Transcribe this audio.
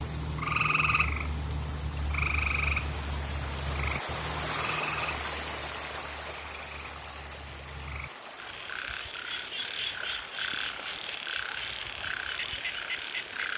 (no speech)